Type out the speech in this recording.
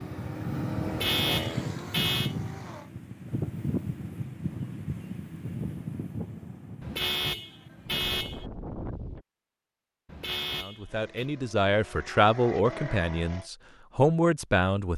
Without any desire for travel or companions, homewards bound with